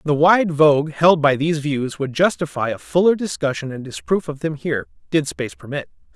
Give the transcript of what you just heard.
The wide vogue held by these views would justify a fuller discussion and disproof of them here, did space permit.